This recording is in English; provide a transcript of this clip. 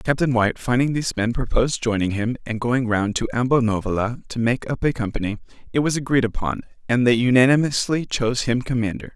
Captain White, finding these men, proposed joining him and going round to Ambonovola to make up a company. It was agreed upon, and they unanimously chose him commander.